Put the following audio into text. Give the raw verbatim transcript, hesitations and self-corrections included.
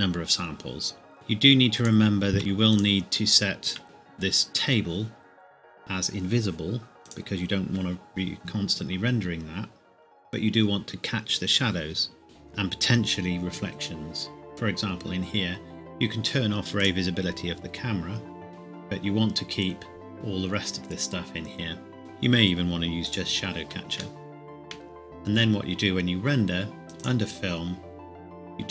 number of samples. You do need to remember that you will need to set this table as invisible because you don't want to be constantly rendering that, but you do want to catch the shadows and potentially reflections. For example, in here you can turn off ray visibility of the camera, but you want to keep all the rest of this stuff in here. You may even want to use just shadow catcher. And then what you do when you render under film, you